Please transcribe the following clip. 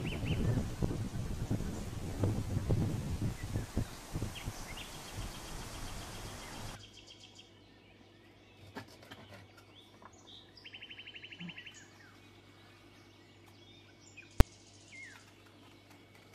(no speech)